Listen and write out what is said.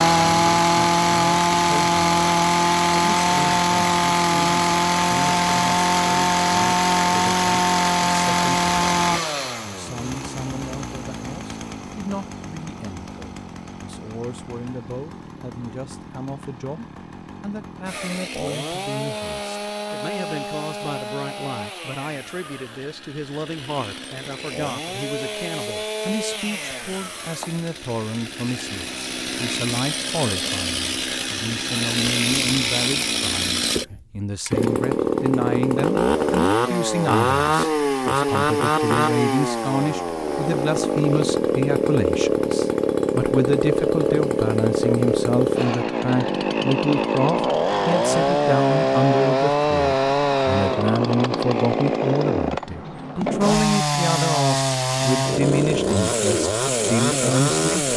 Were in the boat, having just come off a jump, and the captain appeared to be in haste. It may have been caused by the bright light, but I attributed this to his loving heart, and I forgot that he was a cannibal. And his speech poured as in a torrent from his lips. His alike horrifying, the vision of many unburied crimes, in the same breath denying them and accusing others, his contradictory ravings garnished with the blasphemous ejaculations. But with the difficulty of balancing himself in that cramped little craft, he had set it down under the floor, and had landing forgotten all about it. Controlling it, the other asked, with diminished interest, still earnestly,